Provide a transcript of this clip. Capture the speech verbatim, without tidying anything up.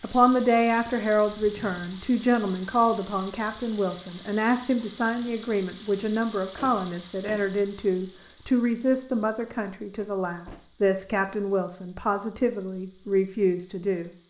Upon the day after Harold's return, two gentlemen called upon Captain Wilson and asked him to sign the agreement which a number of colonists had entered into to resist the mother country to the last. This Captain Wilson positively refused to do.